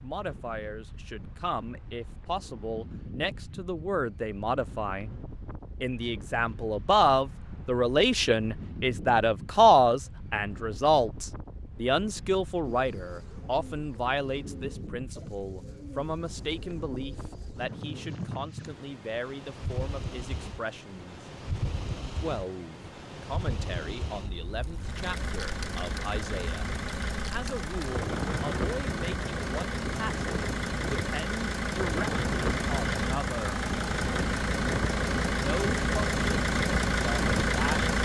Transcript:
Modifiers should come, if possible, next to the word they modify. In the example above, the relation is that of cause and result. The unskillful writer often violates this principle from a mistaken belief that he should constantly vary the form of his expressions. 12. Commentary on the 11th chapter of Isaiah. As a rule, avoid making one passage depend directly on another. No function